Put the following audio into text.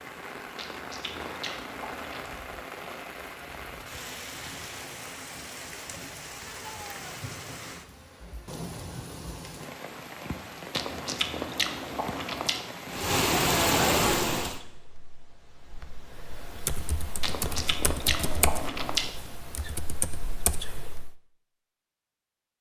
(no speech)